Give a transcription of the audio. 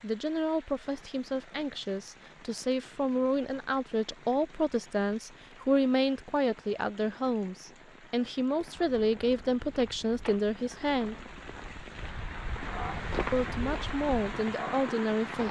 The general professed himself anxious to save from ruin and outrage all Protestants who remained quietly at their homes, and he most readily gave them protection under his hand. He worked much more than the ordinary folk